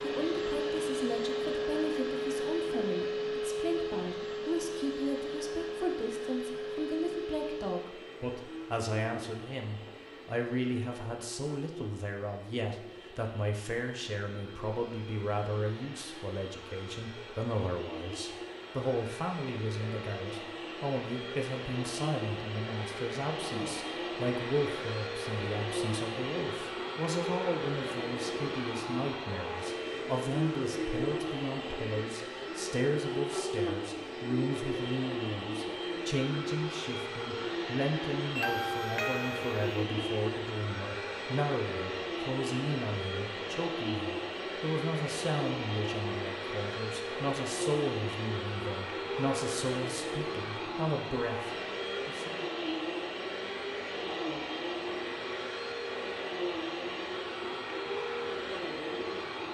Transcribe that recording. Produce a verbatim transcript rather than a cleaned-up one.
who only practices magic for the benefit of his own family, explained Bard, who is keeping at a respectful distance from the little black dog. But, as I answered him, I really have had so little thereof yet, that my fair share may probably be rather a useful education than otherwise. The whole family was in the garret, only it had been silent in the master's absence, like wolf whelps in the absence of the wolf. Was it all one of those hideous nightmares, of endless pillars beyond pillars, stairs above stairs, rooms within rooms, changing, shifting, lengthening out forever and forever before the dreamer, narrowing, closing in on him, choking him? There was not a sound in the jungle quarters, not a soul was moving there, not a soul speaking, not a breath.